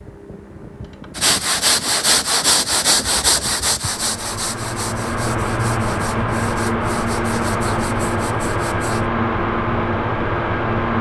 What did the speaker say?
(no speech)